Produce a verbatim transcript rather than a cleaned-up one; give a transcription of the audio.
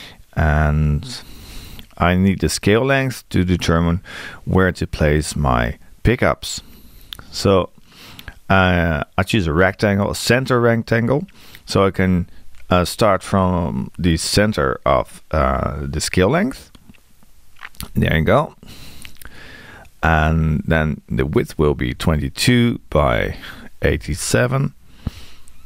and I need the scale length to determine where to place my pickups. So uh, I choose a rectangle, a center rectangle, so I can uh, start from the center of uh, the scale length. There you go. And then the width will be twenty-two by eighty-seven.